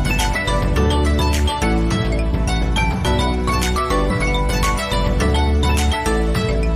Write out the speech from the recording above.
(no speech)